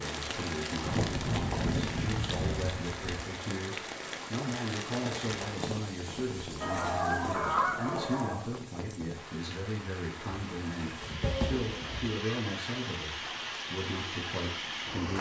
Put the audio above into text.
So if you use all of that, you're careful to not only also identify your services you have on the list. And this man, 35 yet, is very, very humble man. Still, Ciudadela El Salvador would not depart from